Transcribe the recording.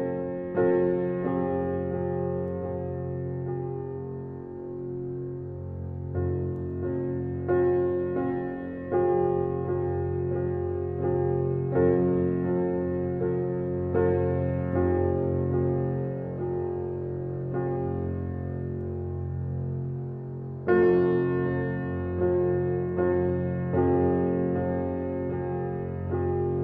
(no speech)